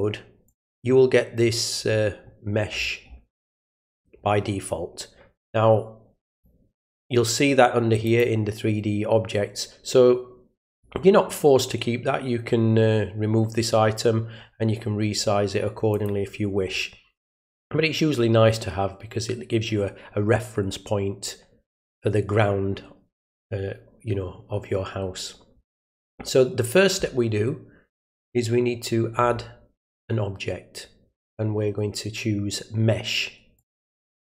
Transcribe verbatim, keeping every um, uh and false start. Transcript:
you will get this uh, mesh by default. Now you'll see that under here in the three D objects, so you're not forced to keep that. You can uh, remove this item and you can resize it accordingly if you wish, but it's usually nice to have because it gives you a, a reference point for the ground uh, you know, of your house. So the first step we do is we need to add an object, and we're going to choose mesh.